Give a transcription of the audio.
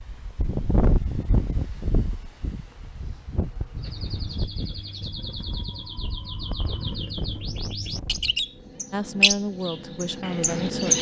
Last man in the world to wish harm of any sort